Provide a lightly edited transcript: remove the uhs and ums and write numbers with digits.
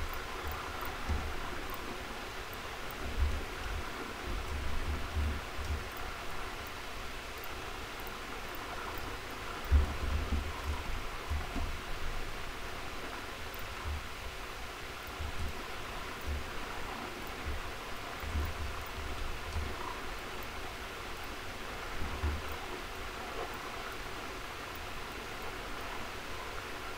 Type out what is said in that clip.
(no speech)